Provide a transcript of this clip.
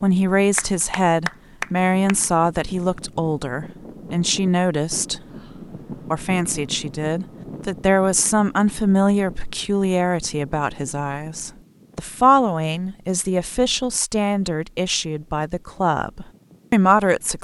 When he raised his head, Marion saw that he looked older, and she noticed, or fancied she did, that there was some unfamiliar peculiarity about his eyes. The following is the official standard issued by the club. Very moderate success.